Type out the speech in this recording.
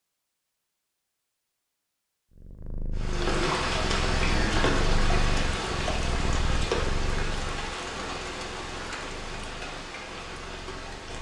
(no speech)